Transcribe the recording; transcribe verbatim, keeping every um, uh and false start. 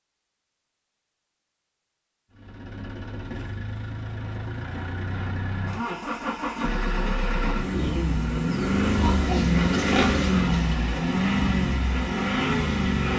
(no speech)